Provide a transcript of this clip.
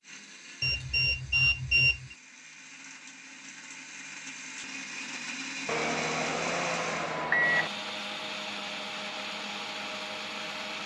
(no speech)